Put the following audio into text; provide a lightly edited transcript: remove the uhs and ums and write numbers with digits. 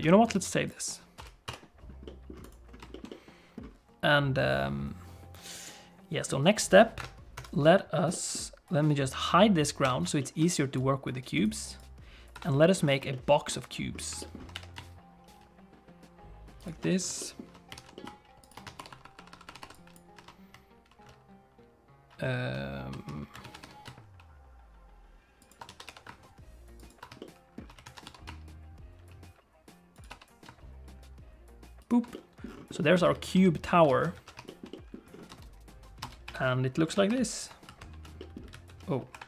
You know what? Let's save this. And yeah, so next step, let me just hide this ground so it's easier to work with the cubes. And let us make a box of cubes. Like this. Boop. So there's our cube tower. And it looks like this. Oh,